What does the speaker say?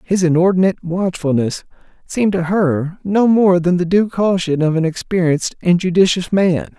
His inordinate watchfulness seemed to her no more than the due caution of an experienced and judicious man.